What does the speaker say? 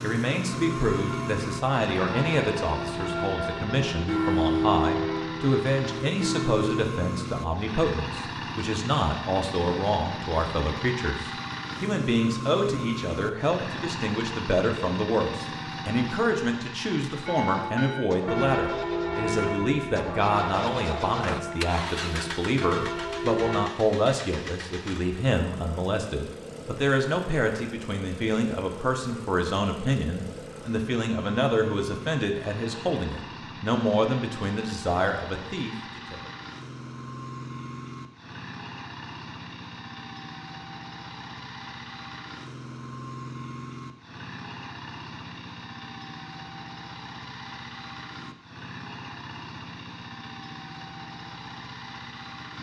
It remains to be proved that society or any of its officers holds a commission from on high to avenge any supposed offense to omnipotence, which is not also a wrong to our fellow creatures. Human beings owe to each other help to distinguish the better from the worse, and encouragement to choose the former and avoid the latter. It is a belief that God not only abides the act of the misbeliever, but will not hold us guiltless if we leave him unmolested. But there is no parity between the feeling of a person for his own opinion and the feeling of another who is offended at his holding it, no more than between the desire of a thief